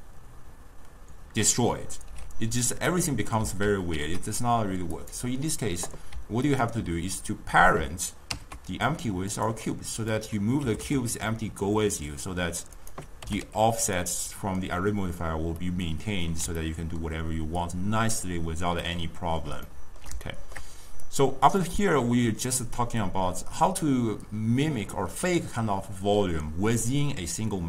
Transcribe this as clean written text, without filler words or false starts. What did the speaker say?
destroyed. It just, everything becomes very weird. It does not really work. So in this case, what you have to do is to parent the empty with our cubes, so that you move the cubes empty go with you, so that the offsets from the array modifier will be maintained, so that you can do whatever you want nicely without any problem. Okay. So after here, we're just talking about how to mimic or fake kind of volume within a single